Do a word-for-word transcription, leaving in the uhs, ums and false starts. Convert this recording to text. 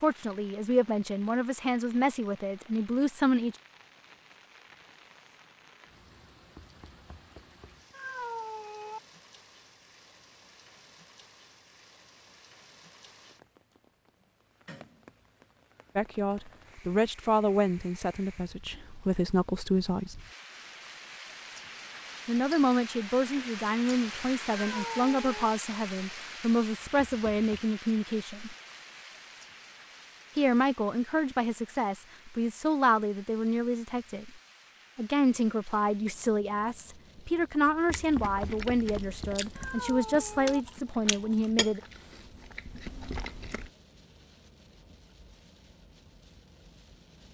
Fortunately, as we have mentioned, one of his hands was messy with it, and he blew some in each. Backyard, the wretched father went and sat in the passage, with his knuckles to his eyes. In another moment she had burst into the dining room of twenty-seven and flung up her paws to heaven, her most expressive way of making a communication. Here Michael, encouraged by his success, breathed so loudly that they were nearly detected. Again Tink replied, "You silly ass." Peter could not understand why, but Wendy understood, and she was just slightly disappointed when he admitted